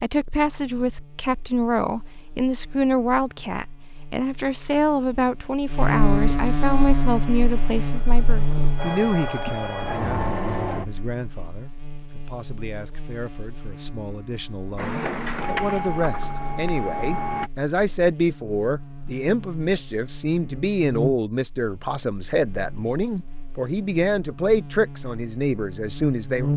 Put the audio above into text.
I took passage with Captain Rowe in the schooner Wildcat, and after a sail of about 24 hours, I found myself near the place of my birth. He knew he could count on half the amount from his grandfather, could possibly ask Fairford for a small additional loan, but what of the rest? Anyway, as I said before, the imp of mischief seemed to be in old Mr. Possum's head that morning, for he began to play tricks on his neighbors as soon as they